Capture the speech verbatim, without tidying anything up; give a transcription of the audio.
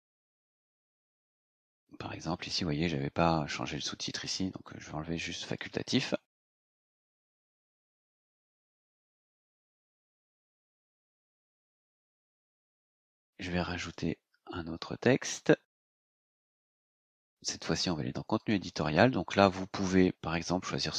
Par exemple, ici, vous voyez, j'avais pas changé le sous-titre ici, donc je vais enlever juste facultatif. Je vais rajouter un autre texte. Cette fois-ci, on va aller dans contenu éditorial. Donc là, vous pouvez, par exemple, choisir